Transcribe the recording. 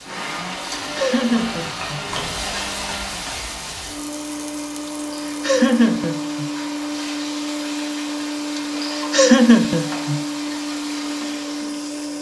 (no speech)